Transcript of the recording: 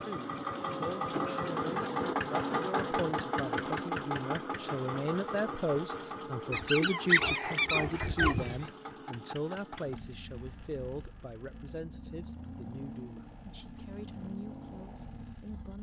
2. All functionaries elected or appointed by the present Duma shall remain at their posts and fulfill the duties confided to them until their places shall be filled by representatives of the new Duma. And she carried her new clothes in a bundle.